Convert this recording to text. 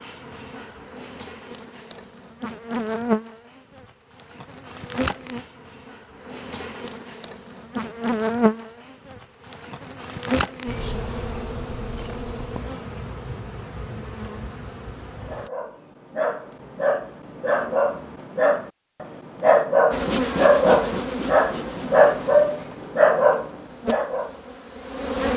(no speech)